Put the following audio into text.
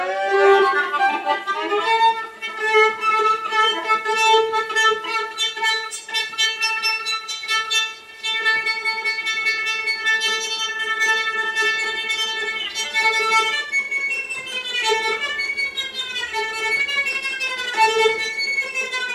(no speech)